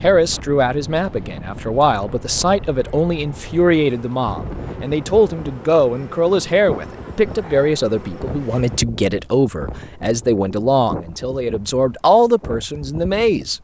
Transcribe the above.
Harris drew out his map again after a while, but the sight of it only infuriated the mob, and they told him to go and curl his hair with it. He picked up various other people who wanted to get it over as they went along, until they had absorbed all the persons in the maze.